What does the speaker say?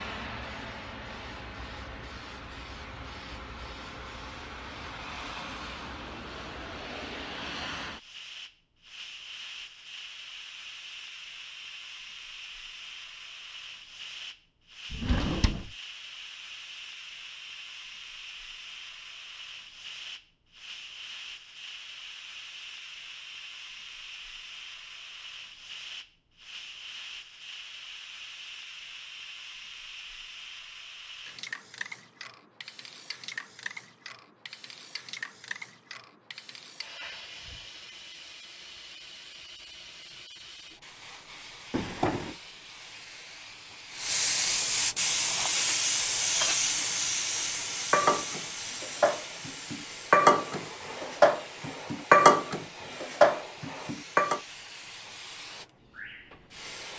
(no speech)